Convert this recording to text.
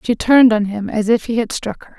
She turned on him as if he had struck her.